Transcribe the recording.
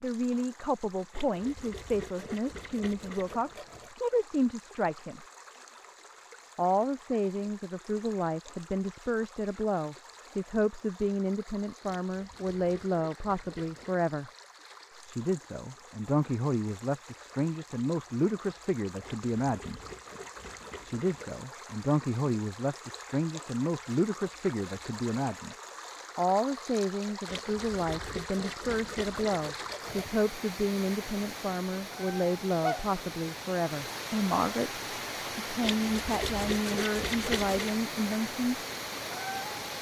The really culpable point, his faithlessness to Mrs. Wilcox, never seemed to strike him. All the savings of a frugal life had been dispersed at a blow. His hopes of being an independent farmer were laid low, possibly forever. She did so, and Don Quixote was left the strangest and most ludicrous figure that could be imagined. All the savings of a frugal life had been dispersed at a blow. His hopes of being an independent farmer were laid low, possibly forever. Oh, Margaret, can you cat down near her improvising inventions?